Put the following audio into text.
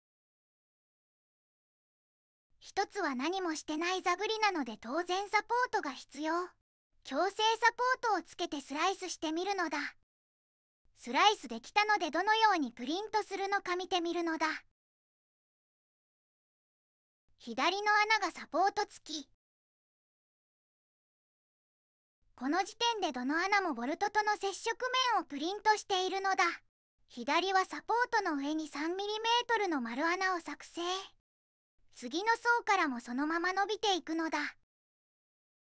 一つは何もしてないザグリなので当然サポートが必要。強制サポートをつけてスライスしてみるのだ。スライスできたのでどのようにプリントするのか見てみるのだ。左の穴がサポート付き。この時点でどの穴もボルトとの接触面をプリントしているのだ。左はサポートの上に 3mm の丸穴を作成。次の層からもそのまま伸びていくのだ。